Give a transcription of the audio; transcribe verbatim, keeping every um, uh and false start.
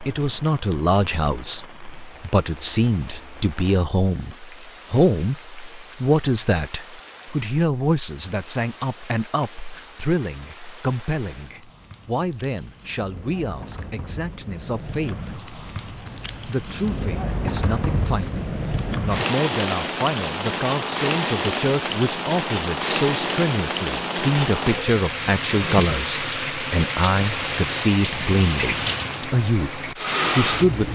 It was not a large house, but it seemed to be a home. Home? What is that? Could hear voices that sang up and up, thrilling, compelling. Why then shall we ask exactness of faith? The true faith is nothing final, not more than are final the carved stones of the church which offers it so strenuously, paint a picture of actual colors. And I could see it plainly. A youth who stood with